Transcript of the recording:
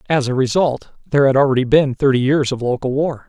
As a result, there had already been 30 years of local war.